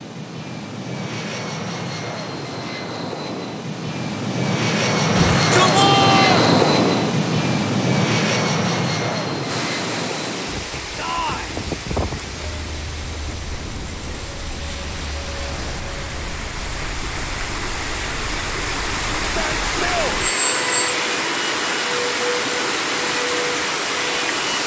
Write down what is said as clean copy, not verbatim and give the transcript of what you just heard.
Come on! Die! Stand still!